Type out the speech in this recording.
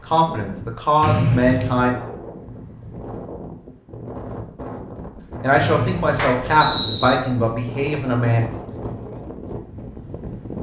confidence, the cause of mankind, and I shall think myself happy if I can but behave in a manner